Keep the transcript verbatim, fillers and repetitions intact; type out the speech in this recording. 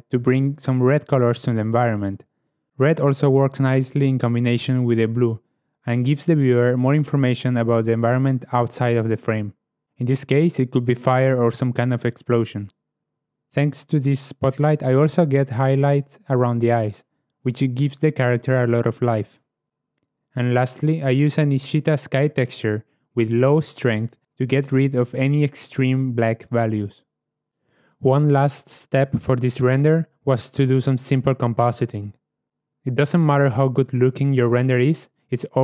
to bring some red colors to the environment. Red also works nicely in combination with the blue and gives the viewer more information about the environment outside of the frame. In this case, it could be fire or some kind of explosion. Thanks to this spotlight, I also get highlights around the eyes, which gives the character a lot of life. And lastly, I use a Nishita sky texture with low strength to get rid of any extreme black values. One last step for this render was to do some simple compositing. It doesn't matter how good looking your render is, it's